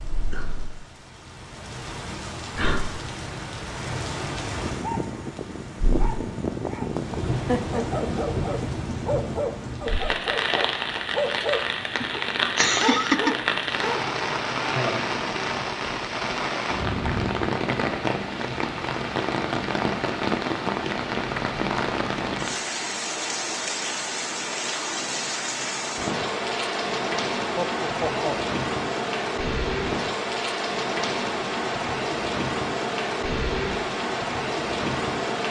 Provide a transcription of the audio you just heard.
(no speech)